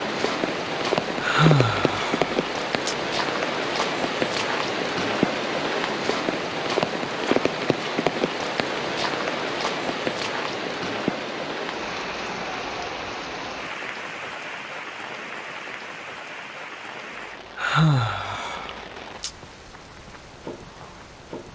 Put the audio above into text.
(no speech)